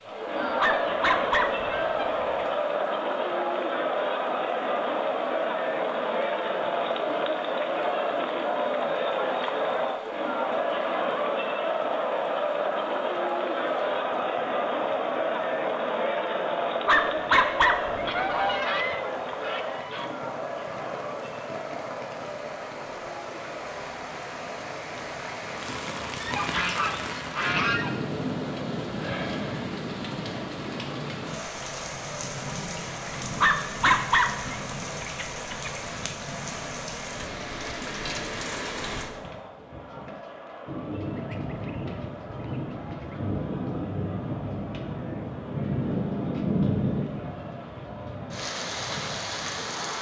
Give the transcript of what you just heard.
(no speech)